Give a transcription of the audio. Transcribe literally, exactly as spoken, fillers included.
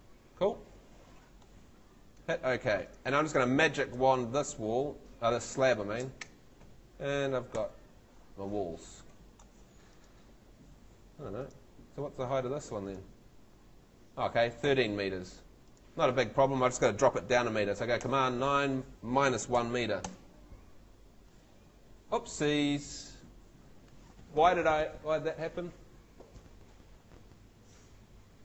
Cool? Hit OK. And I'm just going to magic wand this wall, uh, this slab I mean, and I've got my walls. I don't know. So what's the height of this one then? Okay, thirteen metres. Not a big problem, I just got to drop it down a metre. So I go command nine minus one metre. Oopsies. Why did I, why did that happen?